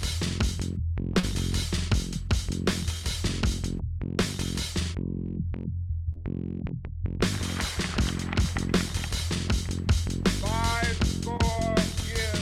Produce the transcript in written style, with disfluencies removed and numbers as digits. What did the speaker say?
(no speech)